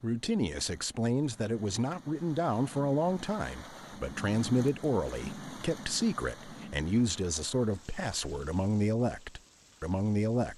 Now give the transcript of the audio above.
Rutinius explains that it was not written down for a long time, but transmitted orally, kept secret, and used as a sort of password among the elect.